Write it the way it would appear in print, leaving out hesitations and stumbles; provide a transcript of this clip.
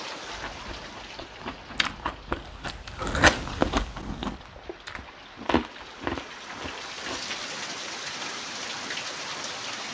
(no speech)